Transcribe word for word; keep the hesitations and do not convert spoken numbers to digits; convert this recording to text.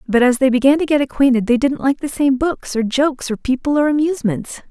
But as they began to get acquainted, they didn't like the same books or jokes or people or amusements.